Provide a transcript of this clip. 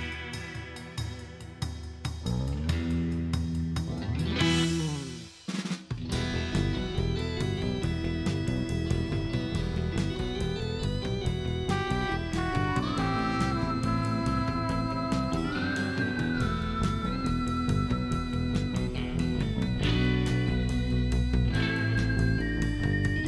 (no speech)